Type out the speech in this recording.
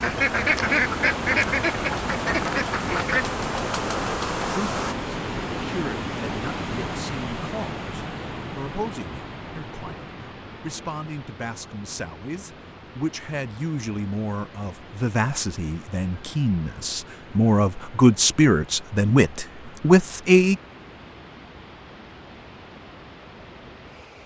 Kira had not yet seen callers or opposing her quietly, responding to Bascom's sallies, which had usually more of vivacity than keenness, more of good spirits than wit, with a